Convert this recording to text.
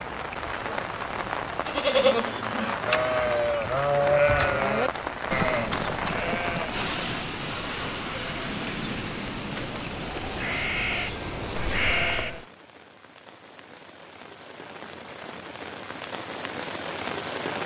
(no speech)